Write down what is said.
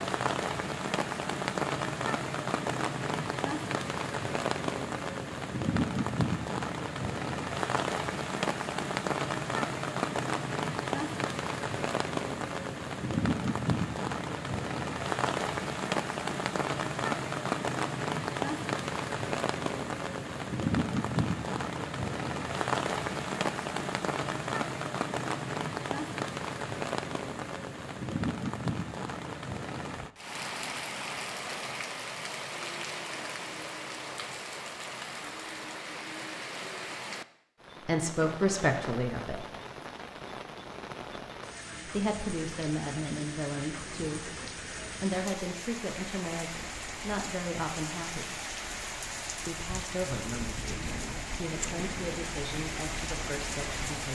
and spoke respectfully of it. They had produced their madmen and villains, too, and there had been frequent intermarriage, not very often happy. We passed over Murmushing. He had come to a decision as to the first step to be taken.